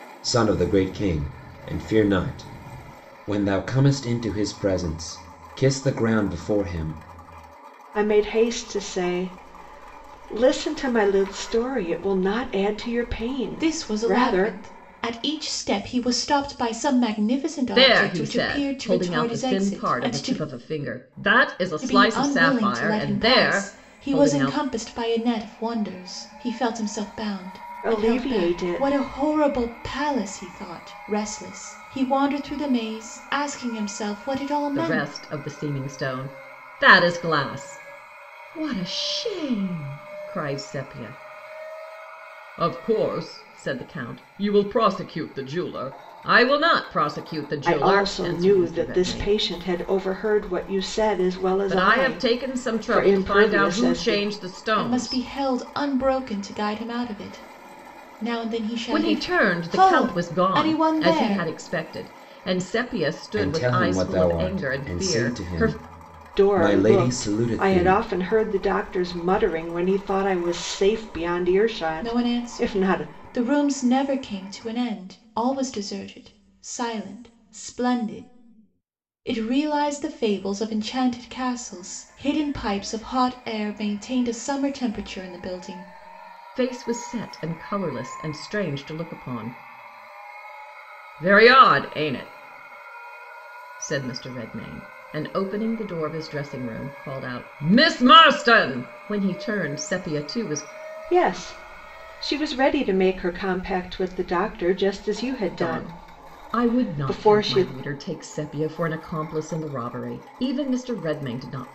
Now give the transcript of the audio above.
son of the great King, and fear not. When thou comest into his presence, kiss the ground before him." I made haste to say, "Listen to my little story. It will not add to your pain." This was a labyrinth. At each step he was stopped by some magnificent object which appeared to retard his exit. There, he said, holding out the thin part of the tip of a finger. "That is a slice of sapphire, and there..." He was encompassed by a net of wonders. He felt himself bound. Alleviated. What a horrible palace, he thought, restless. He wandered through the maze, asking himself what it all meant. The rest of the steaming stone. "That is glass." "What a shame!" cried Sepia. "Of course," said the Count, "you will prosecute the jeweler." "I will not prosecute the jeweler." I also knew that this patient had overheard what you said as well as I. But I have taken some trouble to find out who changed the stones. It must be held unbroken to guide him out of it. Now and then he shouted. When he turned, the Count was gone, as he had expected, and Sepia stood with eyes full of anger and fear. My lady saluteth thee. I had often heard the doctor's muttering when he thought I was safe beyond earshot. No one answered. If not, the rooms never came to an end. All was deserted, silent, splendid. It realized the fables of enchanted castles. Hidden pipes of hot air maintained a summer temperature in the building. Face was set and colorless and strange to look upon. "Very odd, ain't it?" said Mr. Redmain, and opening the door of his dressing room, called out, "Miss Marston!" When he turned, Sepia too was... Yes, she was ready to make her compact with the doctor, just as you had done. I would not have my reader take Sepia for an accomplice in the robbery. Even Mr. Redmain did not